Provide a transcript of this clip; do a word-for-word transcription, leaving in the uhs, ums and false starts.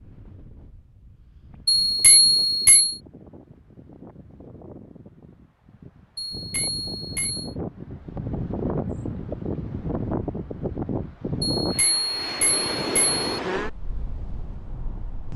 (no speech)